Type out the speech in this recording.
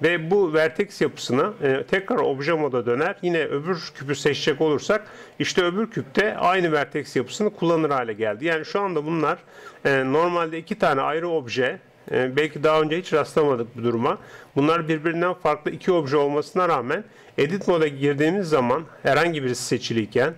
ve bu vertex yapısına tekrar obje moda döner. Yine öbür küpü seçecek olursak işte öbür küpte aynı vertex yapısını kullanır hale geldi. Yani şu anda bunlar normalde iki tane ayrı obje. Belki daha önce hiç rastlamadık bu duruma. Bunlar birbirinden farklı iki obje olmasına rağmen edit moda girdiğimiz zaman herhangi birisi seçiliyken